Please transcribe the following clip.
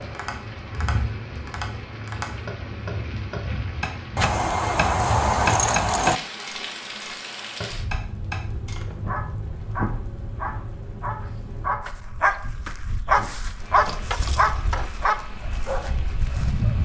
(no speech)